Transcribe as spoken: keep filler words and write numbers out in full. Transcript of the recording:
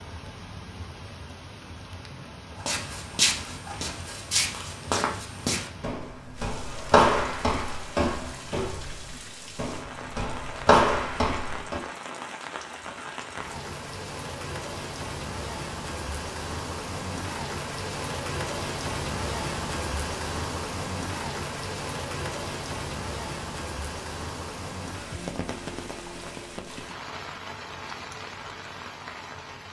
(no speech)